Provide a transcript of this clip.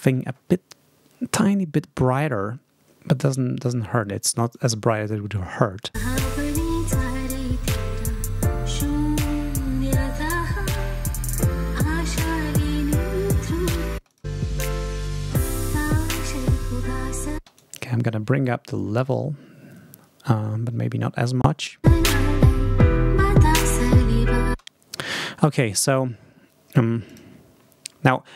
thing a tiny bit brighter, but doesn't hurt. It's not as bright as it would hurt. Okay, I'm gonna bring up the level, but maybe not as much. Okay, so now